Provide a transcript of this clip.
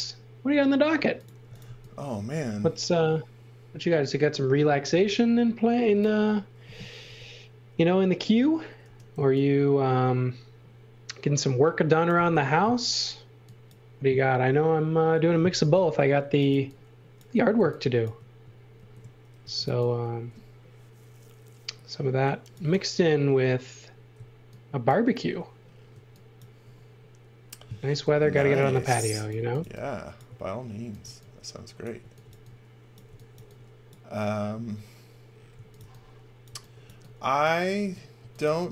What do you got on the docket? Oh man. What you guys? You got some relaxation in play in the queue? Or you getting some work done around the house? What do you got? I know I'm doing a mix of both. I got the yard work to do. So some of that mixed in with a barbecue. Nice weather, got to get it on the patio, you know? Yeah, by all means. That sounds great. I don't